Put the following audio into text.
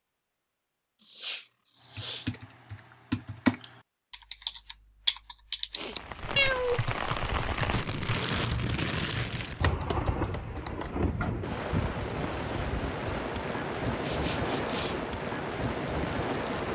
(no speech)